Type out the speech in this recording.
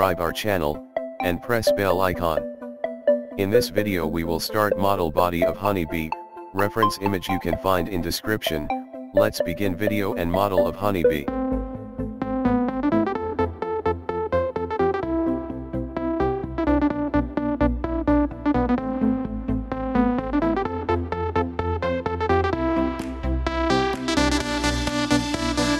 subscribe our channel, and press bell icon. In this video we will start model body of honeybee, reference image you can find in description. Let's begin video and model of honeybee.